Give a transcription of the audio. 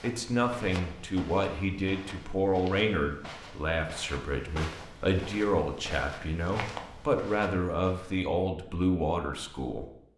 It's nothing to what he did to poor old Reynard, laughed Sir Bridgman. A dear old chap, you know, but rather of the old Blue Water school.